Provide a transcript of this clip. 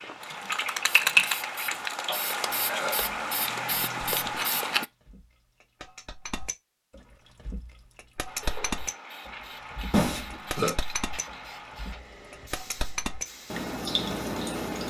(no speech)